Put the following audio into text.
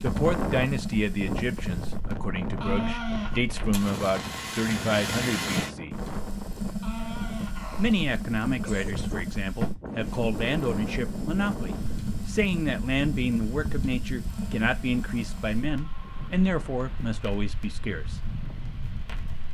The 4th dynasty of the Egyptians, according to Brugsch, dates from about 3500 BC. Many economic writers, for example, have called land ownership monopoly, saying that land being the work of nature cannot be increased by men, and therefore must always be scarce.